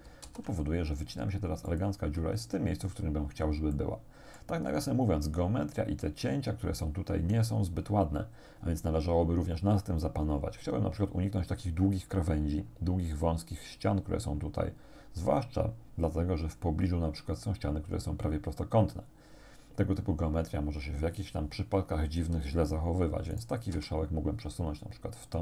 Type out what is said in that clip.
To powoduje, że wycina mi się teraz elegancka dziura jest w tym miejscu, w którym bym chciał, żeby była. Tak nawiasem mówiąc, geometria i te cięcia, które są tutaj, nie są zbyt ładne, a więc należałoby również nad tym zapanować. Chciałbym na przykład uniknąć takich długich krawędzi, długich, wąskich ścian, które są tutaj, zwłaszcza dlatego, że w pobliżu na przykład są ściany, które są prawie prostokątne. Tego typu geometria może się w jakichś tam przypadkach dziwnych źle zachowywać, więc taki wierzchołek mógłbym przesunąć na przykład w tą